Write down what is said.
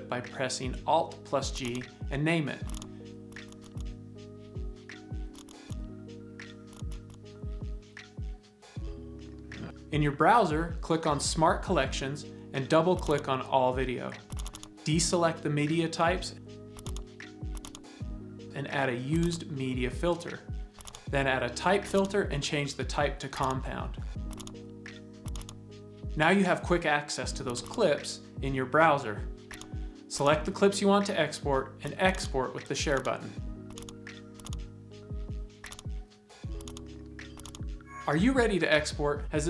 by pressing Alt+G and name it. In your browser, click on Smart Collections and double-click on All Video. Deselect the media types and add a used media filter. Then add a type filter and change the type to compound. Now you have quick access to those clips in your browser. Select the clips you want to export and export with the Share button. Are you ready to export? Has